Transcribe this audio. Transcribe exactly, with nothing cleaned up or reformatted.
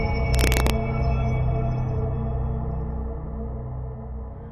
(no speech)